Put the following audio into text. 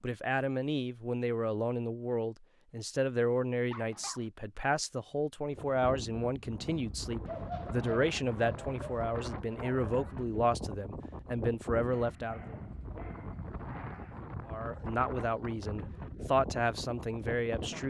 But if Adam and Eve, when they were alone in the world, instead of their ordinary night's sleep, had passed the whole 24 hours in one continued sleep, the duration of that 24 hours had been irrevocably lost to them and been forever left out of them. Are, not without reason, thought to have something very abstruse